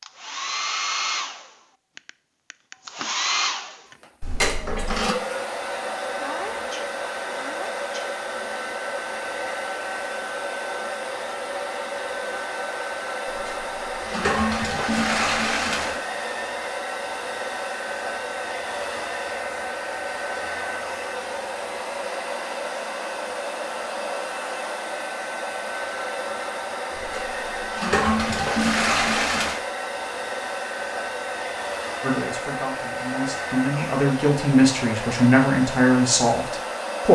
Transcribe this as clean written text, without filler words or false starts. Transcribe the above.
Is forgotten amongst the many other guilty mysteries which are never entirely solved.